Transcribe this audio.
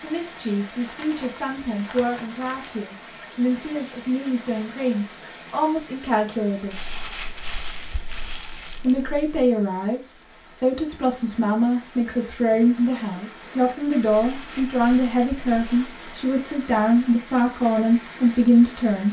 Mischief these creatures sometimes work in grass fields and in fields of newly sown grain is almost incalculable. When the great day arrives, Lotus Blossom's mamma makes a throne in the house, locking the door, and drawing the heavy curtain she would sit down in the far corner and begin to turn.